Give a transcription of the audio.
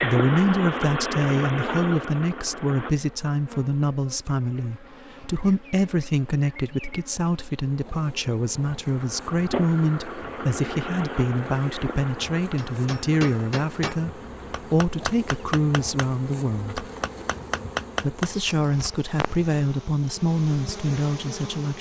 The remainder of that day and the whole of the next were a busy time for the Nubbles family, to whom everything connected with Kit's outfit and departure was matter of as great moment as if he had been about to penetrate into the interior of Africa or to take a cruise round the world. But this assurance could have prevailed upon the small nurse to indulge in such a luxury.